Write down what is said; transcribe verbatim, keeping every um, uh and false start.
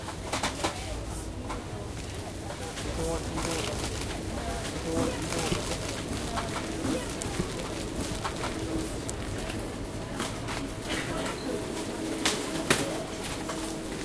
(no speech)